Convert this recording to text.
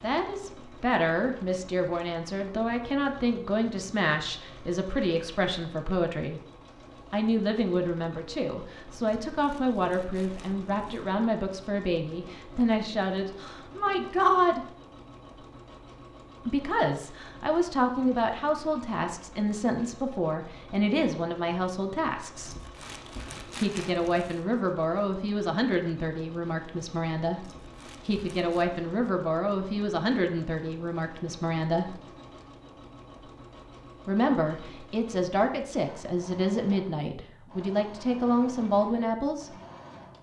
That is better, Miss Dearborn answered, though I cannot think going to smash is a pretty expression for poetry. I knew Living would remember too, so I took off my waterproof and wrapped it round my books for a baby. Then I shouted, "My God!" Because I was talking about household tasks in the sentence before, and it is one of my household tasks. He could get a wife in Riverboro if he was 130, remarked Miss Miranda. He could get a wife in Riverboro if he was 130, remarked Miss Miranda. Remember, it's as dark at 6 as it is at midnight. Would you like to take along some Baldwin apples?